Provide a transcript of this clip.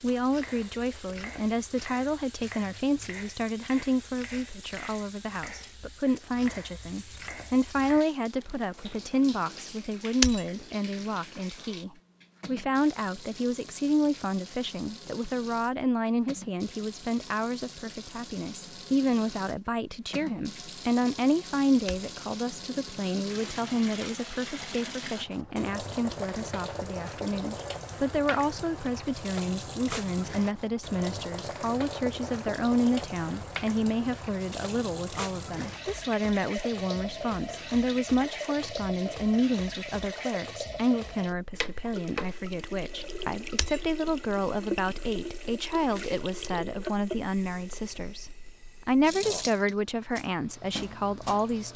We all agreed joyfully, and as the title had taken our fancy, we started hunting for a blue pitcher all over the house, but couldn't find such a thing, and finally had to put up with a tin box with a wooden lid and a lock and key. We found out that he was exceedingly fond of fishing, that with a rod and line in his hand he would spend hours of perfect happiness, even without a bite to cheer him, and on any fine day that called us to the plain we would tell him that it was a perfect day for fishing and ask him to let us off for the afternoon. But there were also the Presbyterians, Lutherans, and Methodist ministers, all with churches of their own in the town, and he may have flirted a little with all of them. This letter met with a warm response, and there was much correspondence and meetings with other clerics, Anglican or Episcopalian, I forget which, except a little girl of about 8, a child, it was said, of one of the unmarried sisters. I never discovered which of her aunts, as she called all these